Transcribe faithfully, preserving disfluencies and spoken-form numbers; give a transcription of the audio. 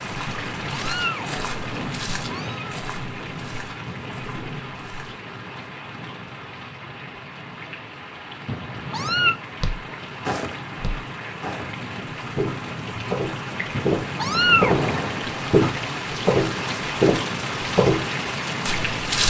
(no speech)